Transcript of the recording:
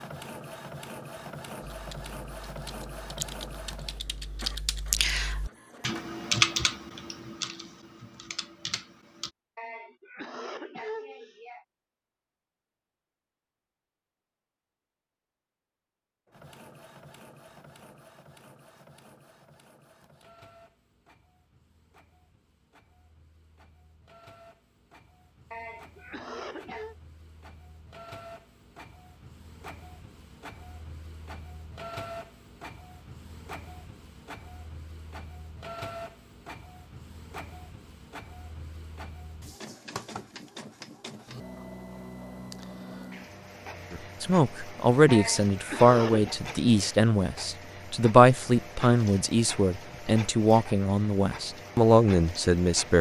Smoke already extended far away to the east and west, to the Byfleet pine woods eastward, and to Walking on the west. "Come along then," said Miss Sparrow.